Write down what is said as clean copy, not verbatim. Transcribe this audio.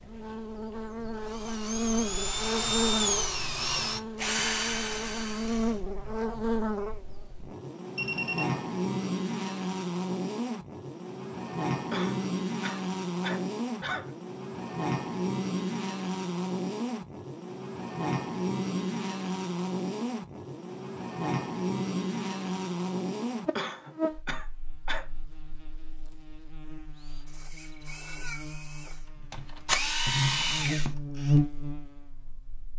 (no speech)